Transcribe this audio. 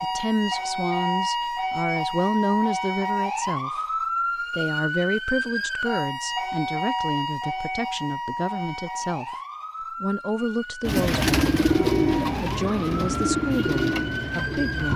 The Thames swans are as well known as the river itself. They are very privileged birds and directly under the protection of the government itself. One overlooked the rose garden. Adjoining was the schoolroom, a big room